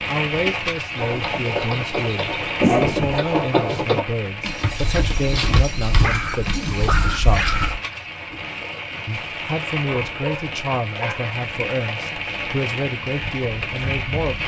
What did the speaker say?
Our way first lay through a dense wood, where we saw no animals nor birds, but such beings do not mount on foot to waste a shot, had for me as great a charm as they have for Ernest, who has read a great deal, and knows more of